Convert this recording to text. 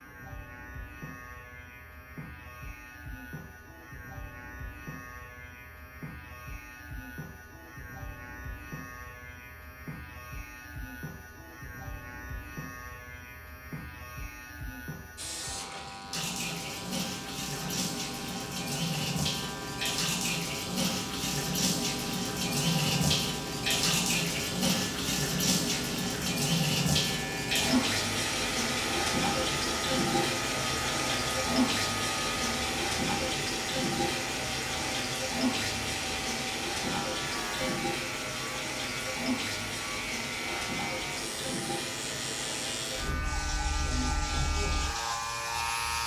(no speech)